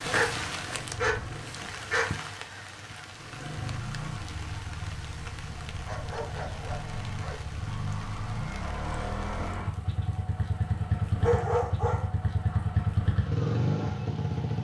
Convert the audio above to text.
(no speech)